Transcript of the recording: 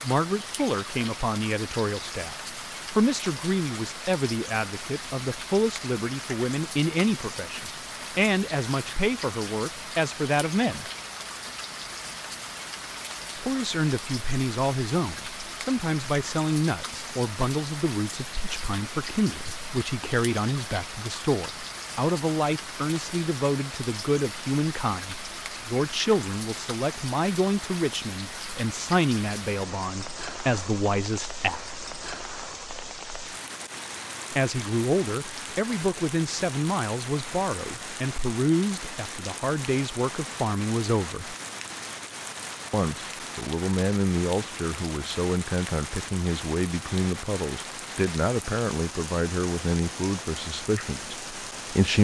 Margaret Fuller came upon the editorial staff. For Mr. Greeley was ever the advocate of the fullest liberty for women in any profession, and as much pay for her work as for that of men. Horace earned a few pennies all his own, sometimes by selling nuts or bundles of the roots of pitch pine for kindling, which he carried on his back to the store. Out of a life earnestly devoted to the good of humankind, your children will select my going to Richmond and signing that bail bond as the wisest act. As he grew older, every book within 7 miles was borrowed and perused after the hard day's work of farming was over. Once, the little man in the ulster who was so intent on picking his way between the puddles did not apparently provide her with any food for suspicions, and she